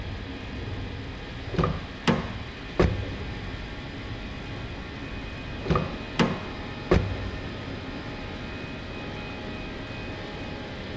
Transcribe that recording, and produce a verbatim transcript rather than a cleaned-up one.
(no speech)